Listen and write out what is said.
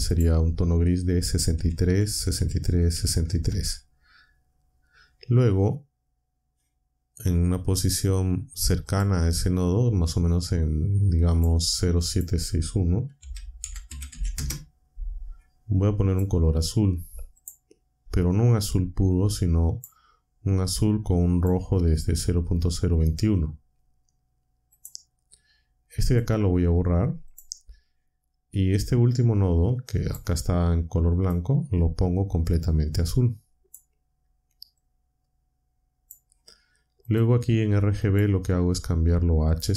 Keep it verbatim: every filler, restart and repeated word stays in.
sería un tono gris de sesenta y tres, sesenta y tres, sesenta y tres. Luego, en una posición cercana a ese nodo, más o menos en, digamos, cero siete seis uno, voy a poner un color azul, pero no un azul puro, sino un azul con un rojo desde cero punto cero veintiuno. Este de acá lo voy a borrar. Y este último nodo, que acá está en color blanco, lo pongo completamente azul. Luego aquí en R G B lo que hago es cambiarlo a H